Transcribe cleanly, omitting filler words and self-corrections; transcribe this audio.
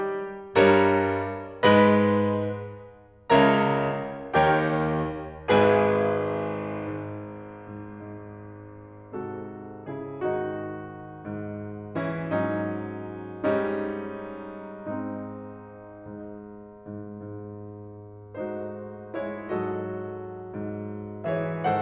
(no speech)